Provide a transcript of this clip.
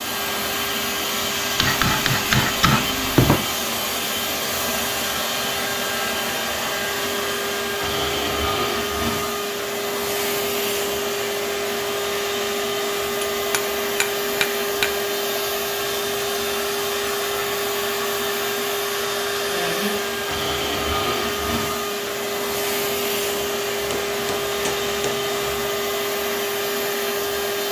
(no speech)